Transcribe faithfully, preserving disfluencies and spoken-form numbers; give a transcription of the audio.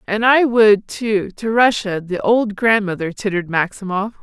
And I would, too, to Russia, the old grandmother, tittered Maximov.